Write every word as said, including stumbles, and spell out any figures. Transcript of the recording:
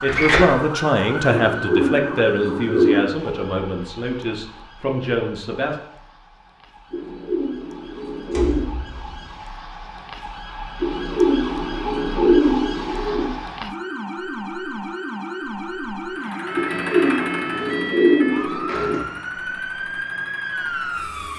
It was rather trying to have to deflect their enthusiasm at a moment's notice from Jones the bat.